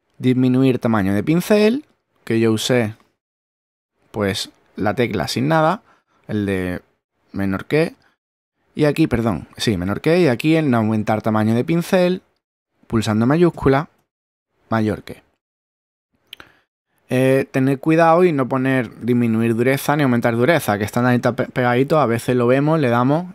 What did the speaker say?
disminuir tamaño de pincel, que yo usé pues la tecla sin nada, el de menor que, y aquí, perdón, sí, menor que, y aquí en aumentar tamaño de pincel, pulsando mayúscula, mayor que. Tener cuidado y no poner disminuir dureza ni aumentar dureza, que están ahí pegaditos, a veces lo vemos, le damos